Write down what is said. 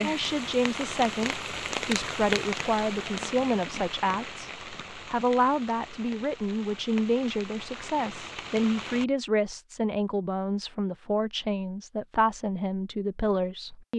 Why should James II, whose credit required the concealment of such acts, have allowed that to be written which endangered their success? Then he freed his wrists and ankle bones from the 4 chains that fastened him to the pillars.